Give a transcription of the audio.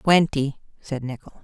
"20," said Nickel.